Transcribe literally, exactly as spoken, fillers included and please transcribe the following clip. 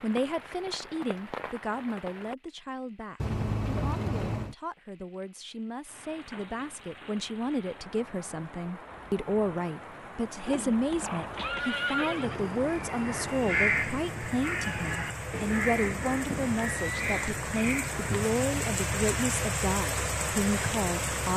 When they had finished eating, the godmother led the child back, and on the way taught her the words she must say to the basket when she wanted it to give her something, read or write. But to his amazement, he found that the words on the scroll were quite plain to him, and he read a wonderful message that proclaimed the glory and the greatness of God, whom he called